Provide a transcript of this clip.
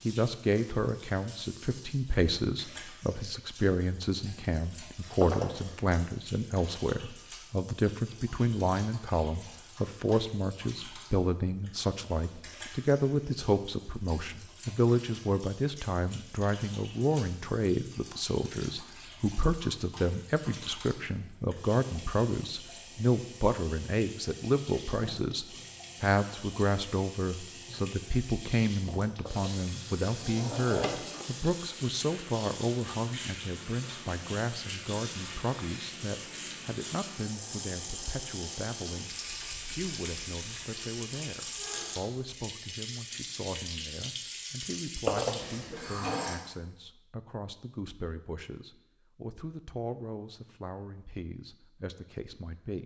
He thus gave her accounts at 15 paces of his experiences in camp, in quarters, in Flanders, and elsewhere, of the difference between line and column, of forced marches, billeting, and such like, together with his hopes of promotion. The villagers were by this time driving a roaring trade with the soldiers, who purchased of them every description of garden produce, milk, butter, and eggs at liberal prices. Paths were grassed over, so that people came and went upon them without being heard. The brooks were so far overhung at their brinks by grass and garden produce that, had it not been for their perpetual babbling, few would have noticed that they were there. She always spoke to him when she saw him there, and he replied in deep, firm accents across the gooseberry bushes, or through the tall rows of flowering peas, as the case might be.